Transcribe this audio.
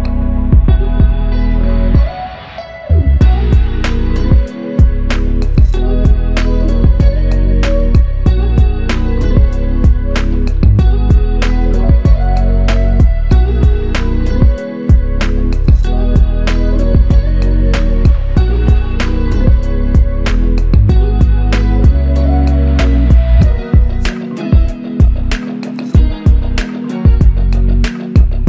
(no speech)